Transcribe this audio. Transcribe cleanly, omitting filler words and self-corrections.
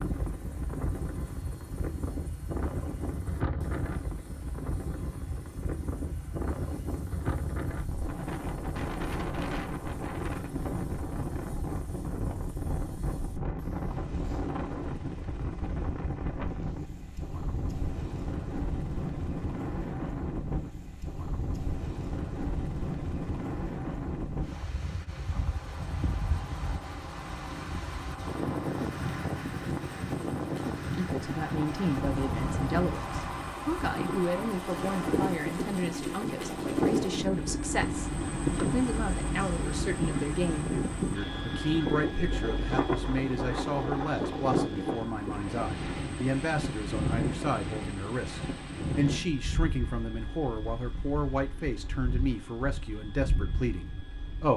Maintained by the advancing Delawares. Hawkeye, who had only forborne the fire and tenderness to Uncas, raised a shout of success. Proclaimed aloud that now they were certain of their gain. A keen, bright picture of the hapless maid as I saw her last blossomed before my mind's eye, the ambassadors on either side holding her wrist, and she shrinking from them in horror while her poor white face turned to me for rescue and desperate pleading.